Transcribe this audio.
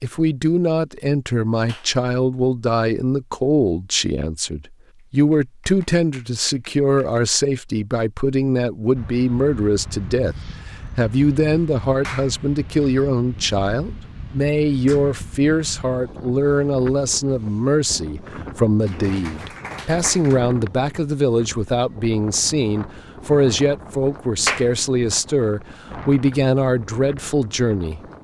"If we do not enter, my child will die in the cold," she answered. "You were too tender to secure our safety by putting that would-be murderess to death. Have you then the heart, husband, to kill your own child? May your fierce heart learn a lesson of mercy from the deed." Passing round the back of the village without being seen, for as yet folk were scarcely astir, we began our dreadful journey.